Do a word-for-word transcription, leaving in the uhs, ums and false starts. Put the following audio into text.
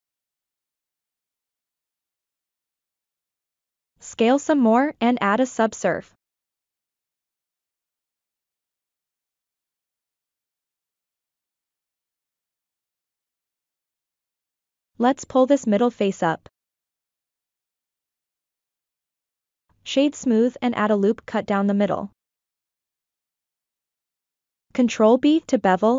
Scale some more and add a subsurf. Let's pull this middle face up. Shade smooth and add a loop cut down the middle. Control B to bevel